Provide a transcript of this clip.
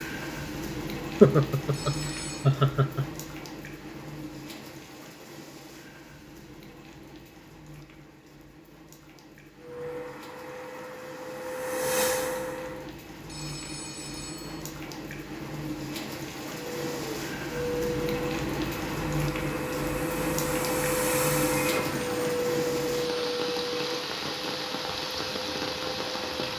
(no speech)